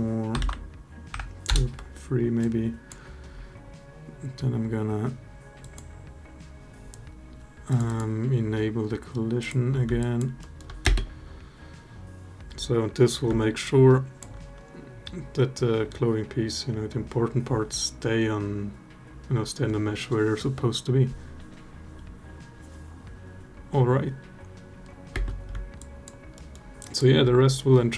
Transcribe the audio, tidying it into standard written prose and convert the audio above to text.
more, 3 maybe. Then I'm gonna enable the collision again. So this will make sure that the clothing piece, the important parts stay on, stay in the mesh where they're supposed to be. All right. So yeah, the rest will then